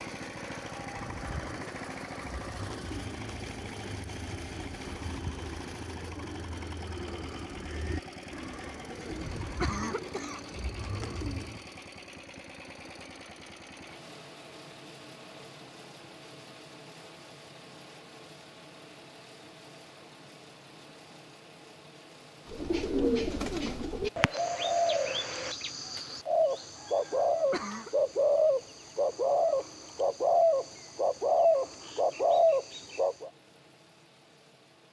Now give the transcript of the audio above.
(no speech)